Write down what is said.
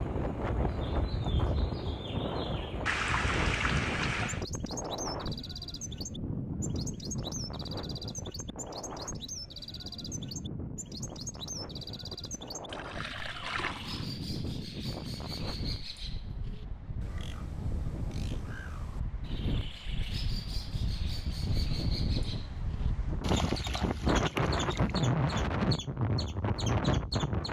(no speech)